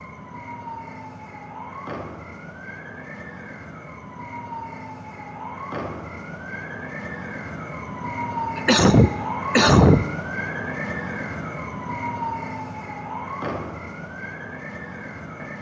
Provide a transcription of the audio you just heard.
(no speech)